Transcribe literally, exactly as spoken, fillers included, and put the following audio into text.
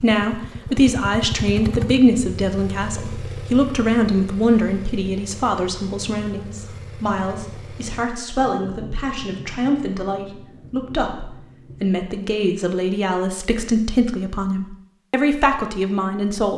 Now, with his eyes trained at the bigness of Devlin Castle, he looked around him with wonder and pity at his father's humble surroundings. Miles, his heart swelling with a passion of triumphant delight, looked up and met the gaze of Lady Alice fixed intently upon him. Every faculty of mind and soul